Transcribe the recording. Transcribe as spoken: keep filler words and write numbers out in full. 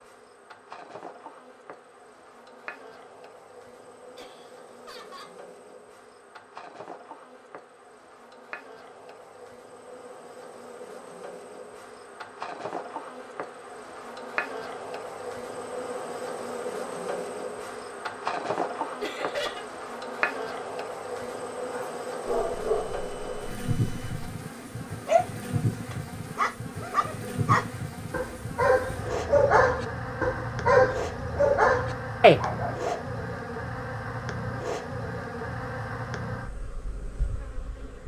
Hey.